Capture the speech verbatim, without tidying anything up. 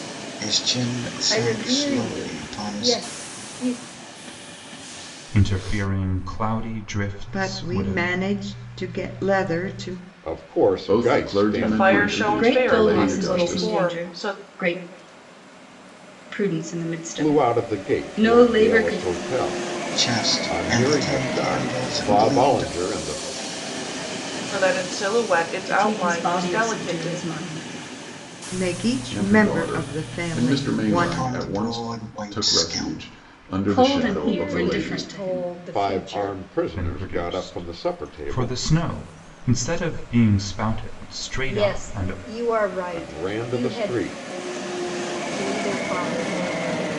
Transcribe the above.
His chin sank slowly upon his... Yes. You... Interfering cloudy drifts. But we managed to get leather to... Of course, both clergy and the fire shone fairly before, so great prudence in the midst of flew out of the gate. No labor could hotel. Chest and the ten candles. Bob Bollinger and the so that in silhouette its outline was delicate in his mind. Make each member of the family and Mister Maynard at once took refuge under the shadow of the ladies. Five armed prisoners got up from the supper table. For the snow, instead of being spouted straight yes, up and you are right. Ran to the street.